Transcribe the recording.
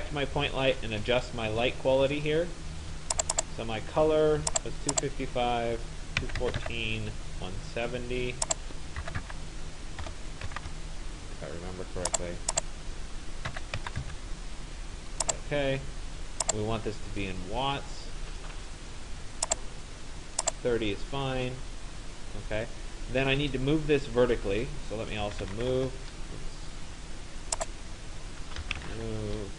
my point light and adjust my light quality here. So my color was 255, 214, 170, if I remember correctly. Okay, we want this to be in watts. 30 is fine. Okay, then I need to move this vertically, so let me also move